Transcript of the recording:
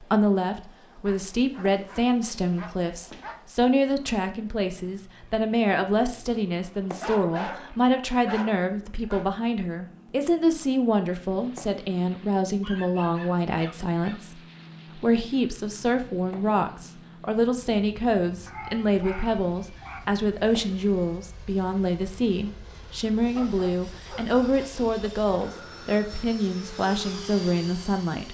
On the left were the steep red sandstone cliffs, so near the track in places that a mare of less steadiness than the sorrel might have tried the nerve of the people behind her. "Isn't the sea wonderful?" said Anne, rousing from a long, wide-eyed silence. "Where heaps of surf-worn rocks, or little sandy coves, inlaid with pebbles, as with ocean jewels. Beyond lay the sea, shimmering in blue, and over it soared the gulls, their pinions flashing silvery in the sunlight.